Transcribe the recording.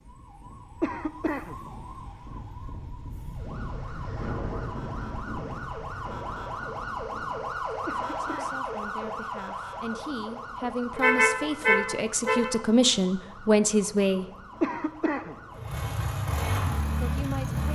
And he, having promised faithfully to execute the commission, went his way.